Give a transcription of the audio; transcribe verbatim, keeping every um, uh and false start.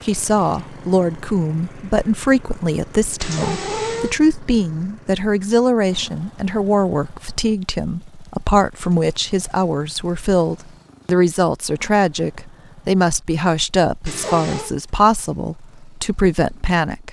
She saw Lord Coombe but infrequently at this time, the truth being that her exhilaration and her war work fatigued him, apart from which his hours were filled. The results are tragic. They must be hushed up as far as is possible to prevent panic.